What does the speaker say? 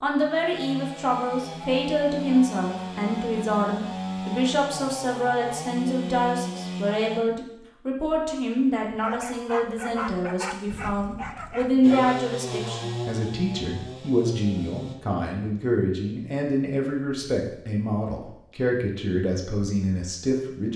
On the very eve of troubles fatal to himself and to his order, the bishops of several extensive dioceses were able to report to him that not a single dissenter was to be found within their jurisdiction. As a teacher, he was genial, kind, encouraging, and in every respect a model, caricatured as posing in a stiff, rigid